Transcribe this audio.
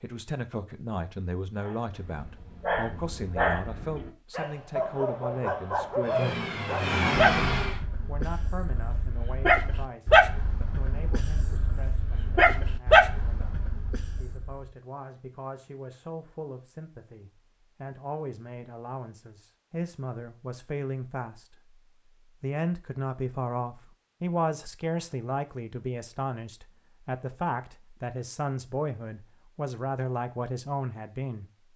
It was 10 o'clock at night and there was no light about. While crossing the yard, I felt something take hold of my leg and screw it open. Were not firm enough in the way of Christ to enable him to stretch from them out to another. He supposed it was because she was so full of sympathy, and always made allowances. His mother was failing fast. The end could not be far off. He was scarcely likely to be astonished at the fact that his son's boyhood was rather like what his own had been.